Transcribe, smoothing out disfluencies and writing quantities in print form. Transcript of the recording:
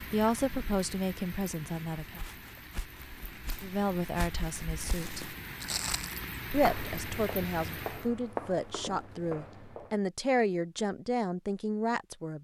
He also proposed to make him presents on that account. He rebelled with Aratos in his suit. Ripped as Torquenhal's booted foot shot through it, and the terrier jumped down thinking rats were about.